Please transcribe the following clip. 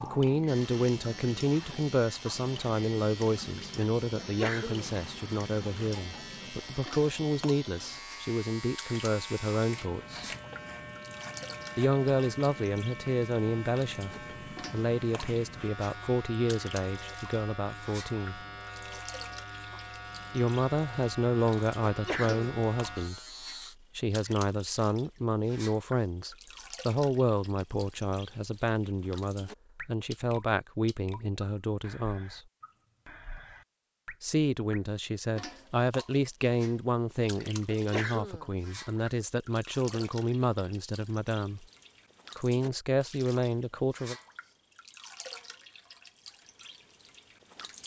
The Queen and De Winter continued to converse for some time in low voices, in order that the young princess should not overhear them, but the precaution was needless. She was in deep converse with her own thoughts. "The young girl is lovely, and her tears only embellish her. The lady appears to be about 40 years of age, the girl about 14. Your mother has no longer either throne or husband. She has neither son, money, nor friends. The whole world, my poor child, has abandoned your mother," and she fell back, weeping, into her daughter's arms. "See, De Winter," she said, "I have at least gained one thing in being only half a queen, and that is that my children call me mother instead of madame." The queen scarcely remained a quarter of